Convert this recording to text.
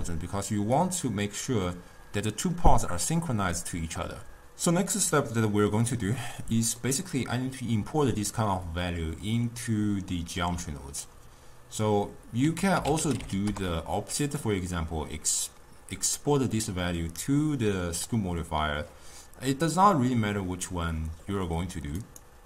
because you want to make sure that the 2 parts are synchronized to each other. So next step that we're going to do is basically I need to import this kind of value into the geometry nodes. So you can also do the opposite. For example, export this value to the scoop modifier. It does not really matter which one you're going to do.